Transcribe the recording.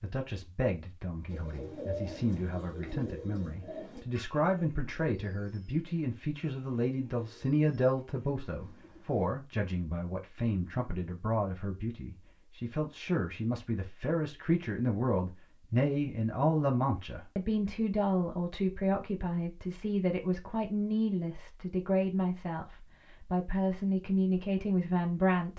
The Duchess begged Don Quixote, as he seemed to have a retentive memory, to describe and portray to her the beauty and features of the lady Dulcinea del Toboso, for, judging by what fame trumpeted abroad of her beauty, she felt sure she must be the fairest creature in the world, nay, in all La Mancha. I had been too dull or too preoccupied to see that it was quite needless to degrade myself by personally communicating with Van Brandt